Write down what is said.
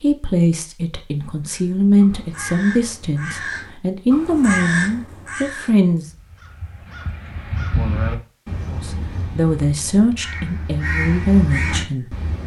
He placed it in concealment at some distance, and in the morning the friends, though they searched in every direction,